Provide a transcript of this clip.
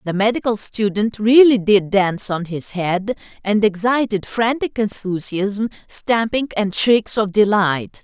The medical student really did dance on his head and excited frantic enthusiasm, stamping and shrieks of delight.